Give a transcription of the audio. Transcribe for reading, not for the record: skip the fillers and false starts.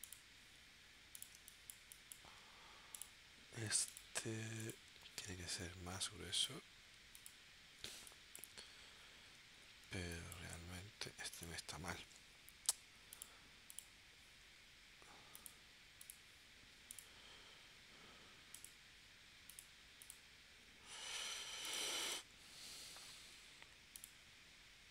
Este tiene que ser más grueso, pero realmente este me está mal.